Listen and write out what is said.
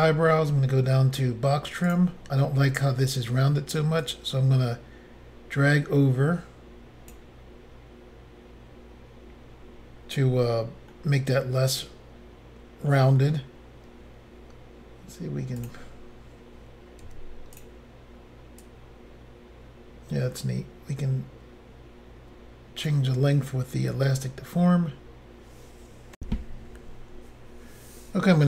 eyebrows, I'm going to go down to box trim. I don't like how this is rounded so much, so I'm going to drag over to make that less rounded. Let's see if we can. Yeah, that's neat. We can change the length with the elastic deform. Okay, I'm going